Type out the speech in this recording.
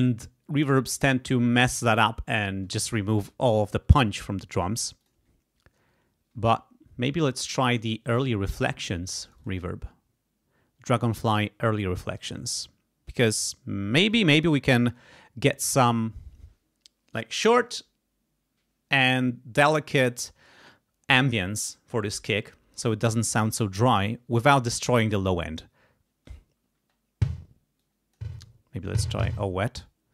And reverbs tend to mess that up and just remove all of the punch from the drums. But maybe let's try the early reflections reverb. Dragonfly early reflections. Because maybe we can get some like short and delicate ambience for this kick, so it doesn't sound so dry without destroying the low end. Maybe let's try a wet.